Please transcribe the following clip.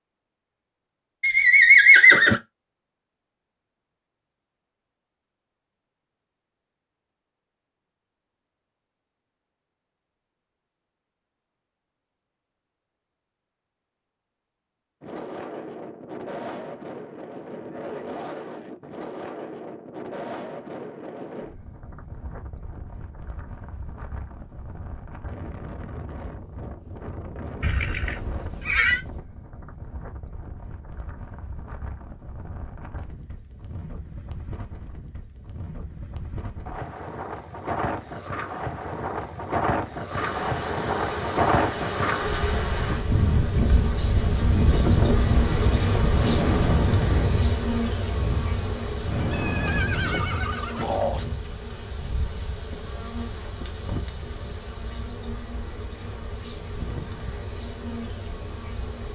(no speech)